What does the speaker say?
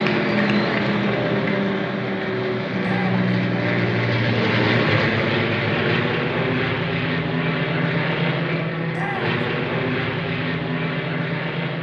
(no speech)